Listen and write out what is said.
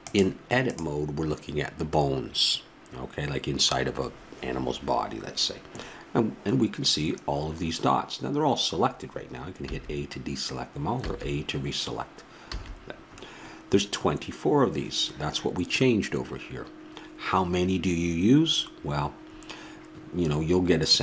In edit mode, we're looking at the bones, okay, like inside of an animal's body, let's say. And we can see all of these dots. Now, they're all selected right now. I can hit A to deselect them all, or A to reselect. There's 24 of these. That's what we changed over here. How many do you use? Well, you know, you'll get a sense.